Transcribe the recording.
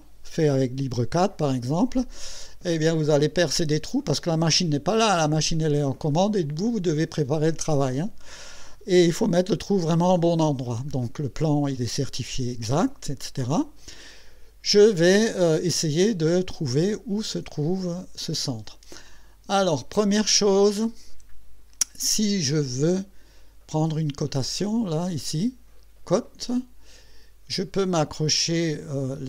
fait avec Libre 4 par exemple, eh bien vous allez percer des trous parce que la machine n'est pas là, la machine elle est en commande et vous devez préparer le travail. Hein. Et il faut mettre le trou vraiment au bon endroit. Donc le plan il est certifié exact, etc. Je vais essayer de trouver où se trouve ce centre. Alors première chose, si je veux prendre une cotation, là, ici, cote, je peux m'accrocher